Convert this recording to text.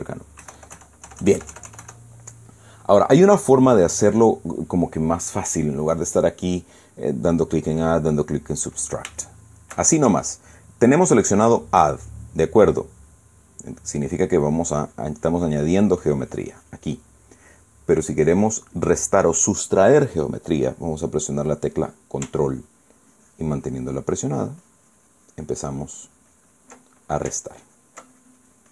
Bien. Ahora, hay una forma de hacerlo como que más fácil, en lugar de estar aquí dando clic en Add, dando clic en Subtract. Así nomás. Tenemos seleccionado Add, ¿de acuerdo? Significa que estamos añadiendo geometría aquí. Pero si queremos restar o sustraer geometría, vamos a presionar la tecla Control. Y manteniéndola presionada, empezamos a restar.